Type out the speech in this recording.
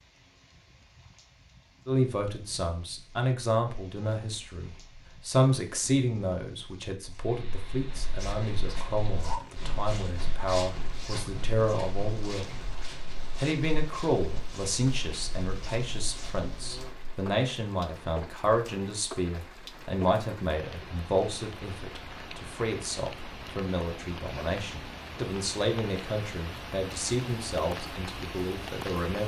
voted sums unexampled in our history, sums exceeding those which had supported the fleets and armies of Cromwell at the time when his power was the terror of all the world. Had he been a cruel, licentious, and rapacious prince, the nation might have found courage in despair, and might have made a convulsive effort to free itself from military domination. Of enslaving their country, they had deceived themselves into the belief that they were never